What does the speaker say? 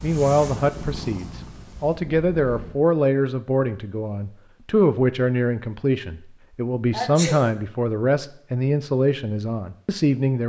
Meanwhile the hut proceeds. Altogether there are 4 layers of boarding to go on, 2 of which are nearing completion. It will be some time before the rest and the insulation is on. This evening there